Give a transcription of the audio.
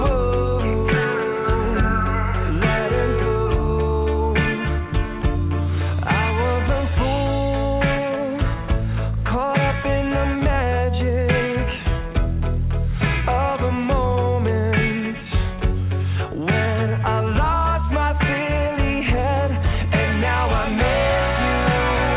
(no speech)